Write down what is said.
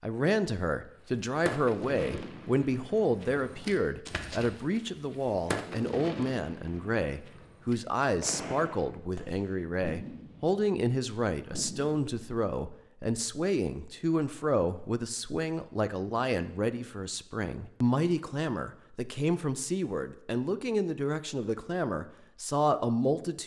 I ran to her to drive her away, when behold, there appeared, at a breach of the wall, an old man in gray, whose eyes sparkled with angry ray, holding in his right a stone to throw, and swaying to and fro with a swing like a lion ready for a spring. A mighty clamor that came from seaward, and looking in the direction of the clamor, saw a multitude